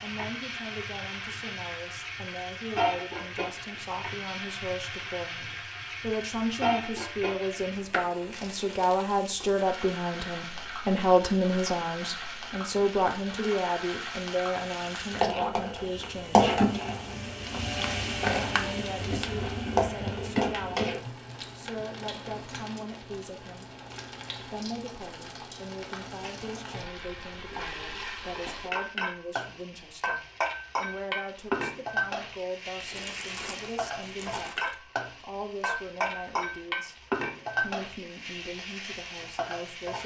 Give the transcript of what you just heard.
And then he turned again unto Sir Norris, and there he alighted and dressed him softly on his horse before him, for the truncheon of his spear was in his body, and Sir Galahad stirred up behind him, and held him in his arms, and so brought him to the abbey, and there unarmed him and brought him to his chamber. And when he had received him, he said unto Sir Galahad, Sir, let death come when it pleaseth him. Then they departed, and within 5 days' journey they came to Camelot, that is called in English Winchester, and where thou tookest the crown of gold thou sinnest in covetous and in theft. All this were no knightly deeds. Come with me, and bring him to the house of most worship